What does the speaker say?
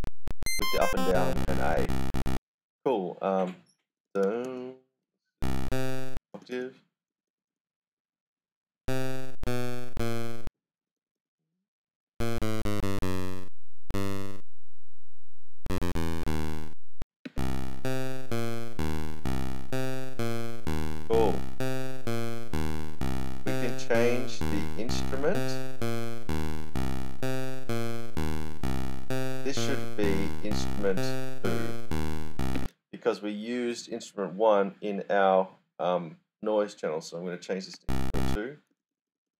with the up and down and A. Cool. So octave. Cool. We can change the instrument. This should be instrument 2 because we used instrument 1 in our noise channel. So I'm going to change this to instrument 2.